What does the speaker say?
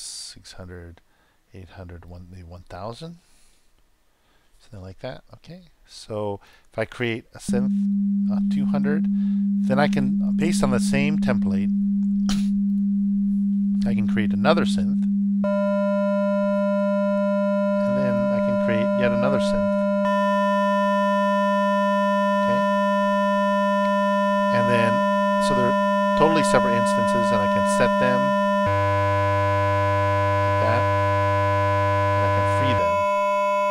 600, 800, 1000, something like that. Okay, so if I create a synth 200, then I can, based on the same template, I can create another synth, and then I can create yet another synth. Okay, and then so they're totally separate instances, and I can set them like that, and I can free them.